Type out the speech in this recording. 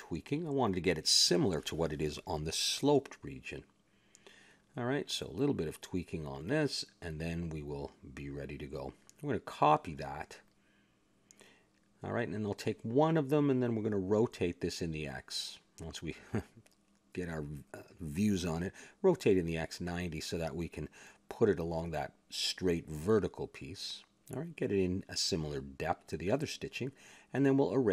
tweaking. I wanted to get it similar to what it is on the sloped region. All right, so a little bit of tweaking on this, and then we will be ready to go. I'm going to copy that. All right, and then I'll take one of them, and then we're going to rotate this in the X. Once we get our views on it, rotate in the X 90 so that we can put it along that straight vertical piece. All right, get it in a similar depth to the other stitching, and then we'll erase